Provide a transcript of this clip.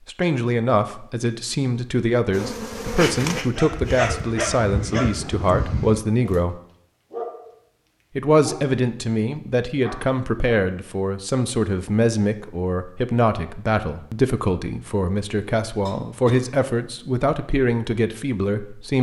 Strangely enough, as it seemed to the others, the person who took the ghastly silence least to heart was the Negro. It was evident to me that he had come prepared for some sort of mesmic or hypnotic battle. Difficulty for Mr. Caswall, for his efforts, without appearing to get feebler, seemed